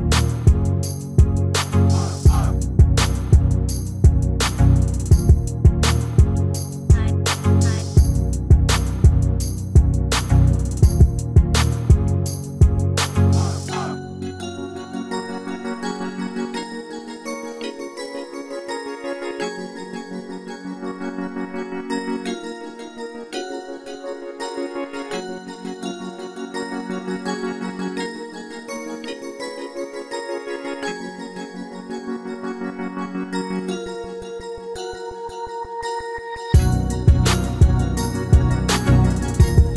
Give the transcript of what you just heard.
(no speech)